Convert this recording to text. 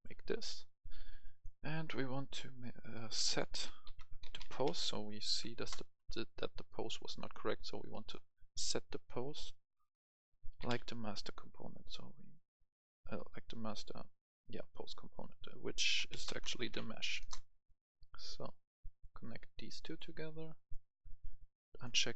make this. And we want to set the pose, so we see that the pose was not correct, so we want to set the pose like the master component, so we like the master pose component, which is actually the mesh. So connect these two together, uncheck